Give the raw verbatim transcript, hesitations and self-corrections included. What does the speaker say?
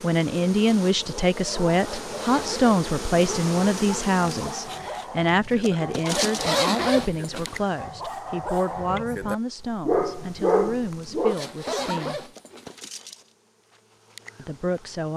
When an Indian wished to take a sweat, hot stones were placed in one of these houses, and after he had entered and all openings were closed, he poured water upon the stones until the room was filled with steam. The brook so